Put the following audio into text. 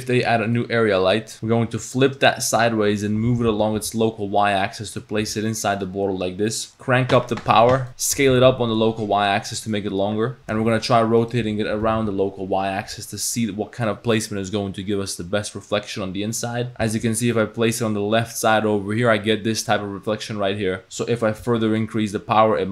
they add a new area light, we're going to flip that sideways and move it along its local y-axis to place it inside the border like this. Crank up the power, scale it up on the local y-axis to make it longer, and we're going to try rotating it around the local y-axis to see what kind of placement is going to give us the best reflection on the inside. As you can see, if I place it on the left side over here, I get this type of reflection right here. So if I further increase the power, it